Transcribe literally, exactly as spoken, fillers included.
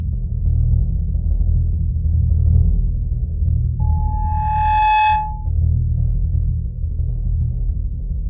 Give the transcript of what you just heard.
(no speech)